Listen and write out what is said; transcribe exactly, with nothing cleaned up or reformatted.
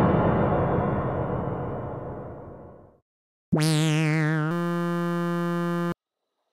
(no speech)